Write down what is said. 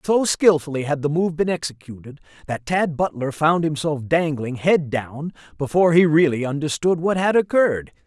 So skillfully had the move been executed that Tad Butler found himself dangling head down before he really understood what had occurred.